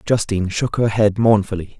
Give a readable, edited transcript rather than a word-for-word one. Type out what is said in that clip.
Justine shook her head mournfully.